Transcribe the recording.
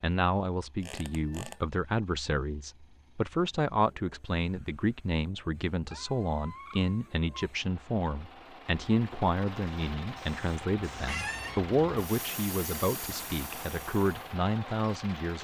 And now I will speak to you of their adversaries. But first I ought to explain that the Greek names were given to Solon in an Egyptian form, and he inquired their meaning and translated them. The war of which he was about to speak had occurred 9,000 years